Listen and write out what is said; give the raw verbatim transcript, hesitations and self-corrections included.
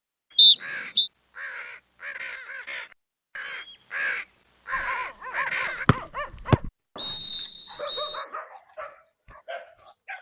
(no speech)